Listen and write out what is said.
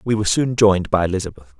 We were soon joined by Elizabeth.